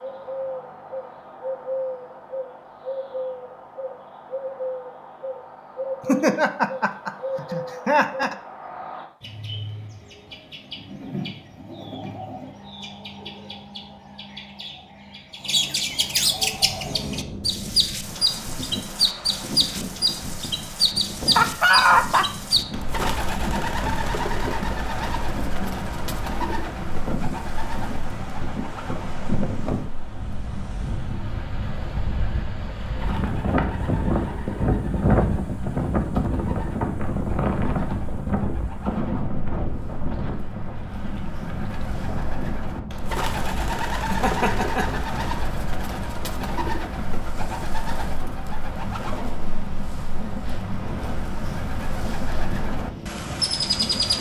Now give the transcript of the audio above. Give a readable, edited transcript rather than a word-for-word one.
(no speech)